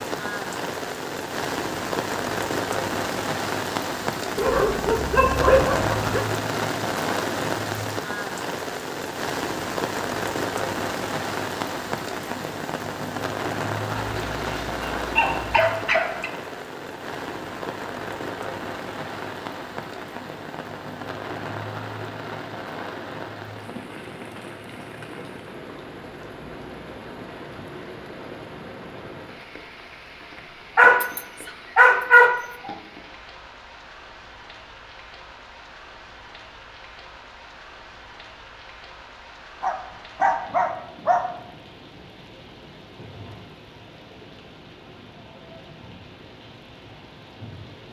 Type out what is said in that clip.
(no speech)